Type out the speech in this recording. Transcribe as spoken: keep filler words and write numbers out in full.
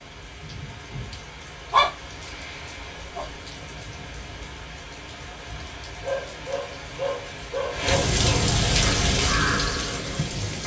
(no speech)